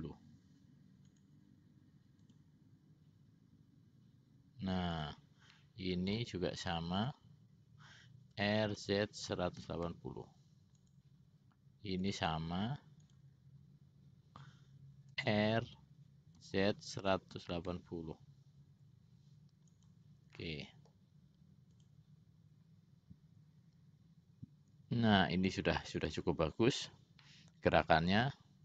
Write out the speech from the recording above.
Nah, ini juga sama, RZ 180. Ini sama, RZ 180. Oke. Nah, ini sudah cukup bagus gerakannya.